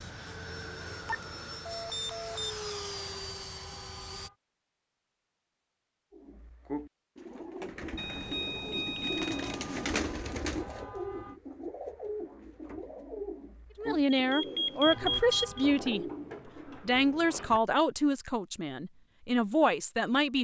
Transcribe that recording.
Cook. Millionaire or a capricious beauty? Danglars called out to his coachman in a voice that might be